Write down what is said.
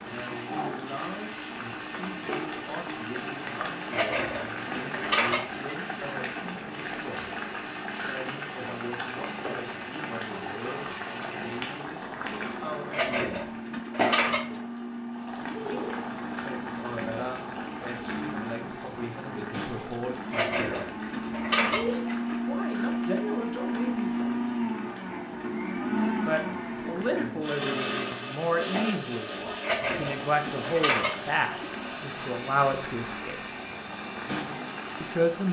A large seafood pot waiting outdoors, clothes are washing from the floor. Signs that a water bottle has been overloaded, nails sticking out of the wall. Exactly, Bella. Actually, I would like to comprehend the whole idea. Really? Why? Not general John Davies. But political evidence is more easily lost if you neglect to hold it fast and to allow it to escape. Because